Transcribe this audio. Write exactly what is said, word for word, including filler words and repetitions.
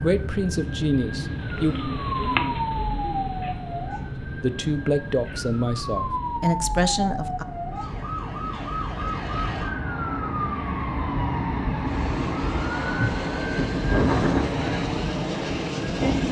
Great Prince of Genius, you... The two black dogs and myself. An expression of...